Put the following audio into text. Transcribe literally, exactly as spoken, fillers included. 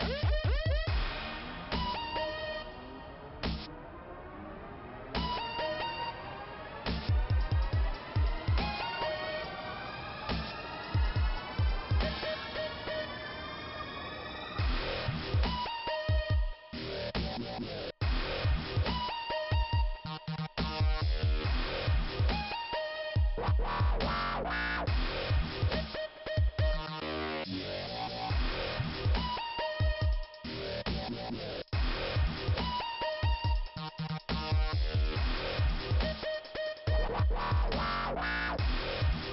(no speech)